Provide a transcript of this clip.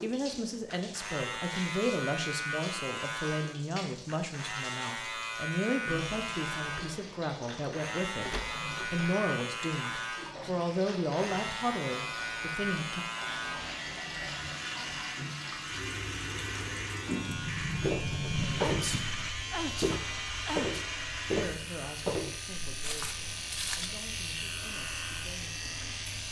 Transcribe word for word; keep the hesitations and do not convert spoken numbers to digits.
Even as Missus Ennis spoke, I conveyed a luscious morsel of filet mignon with mushrooms to my mouth, and nearly broke my tooth on a piece of gravel that went with it. And Nora was doomed, for although we all laughed heartily, the thing had kept... Ouch! Ouch! Ouch! Her, her eyes were full of words. I'm going to Missus Ennis.